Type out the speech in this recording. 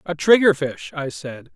"A triggerfish," I said.